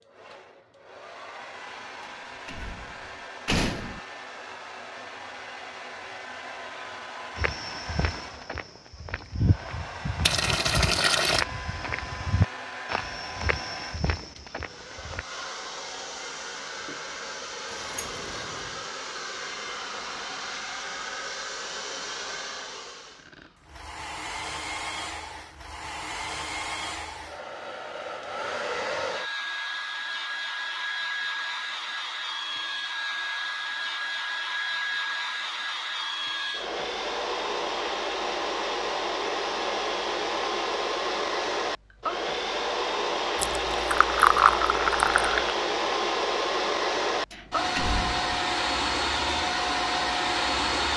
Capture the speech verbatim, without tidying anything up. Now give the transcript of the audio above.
(no speech)